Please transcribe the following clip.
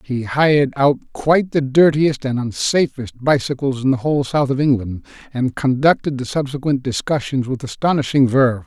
He hired out quite the dirtiest and unsafest bicycles in the whole south of England, and conducted the subsequent discussions with astonishing verve.